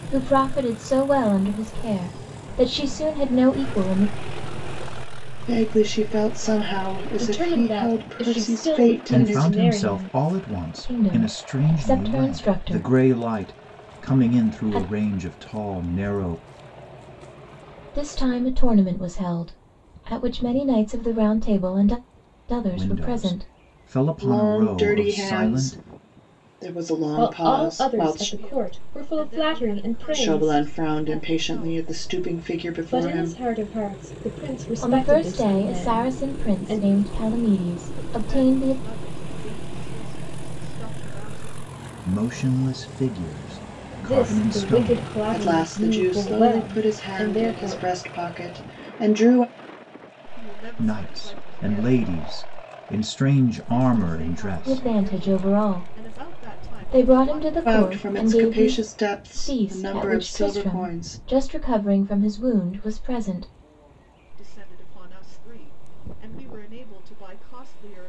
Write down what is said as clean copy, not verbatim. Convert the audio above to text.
who profited so well under his care that she soon had no equal in the... Vaguely she felt somehow as if he held Percy's fate and found himself all at once in a strange new way, the grey light coming in through a range of tall, narrow... This time a tournament was held, at which many knights of the Round Table and others were present. Fell upon long, a row dirty of hands. Silent... There was a long pause, all others at the court were full of flattery and praise. Chauvelin frowned impatiently at the stooping figure before him. But in his heart of hearts, the prince respected on the first day, a Saracen prince named Palamedes obtained the... Motionless figures, carven in stone. At last the Jew slowly put his hand in his breast pocket and drew... Knights and ladies in strange armor and dress. Advantage over all. They brought him to the court from its capacious depths a number of silver coins. Just recovering from his wound, was present. Descended upon us three, and we were enabled to buy costlier